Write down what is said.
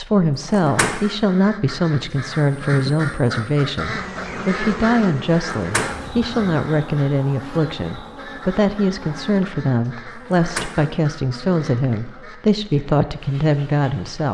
For himself, he shall not be so much concerned for his own preservation. If he die unjustly, he shall not reckon it any affliction, but that he is concerned for them, lest, by casting stones at him, they should be thought to condemn God himself.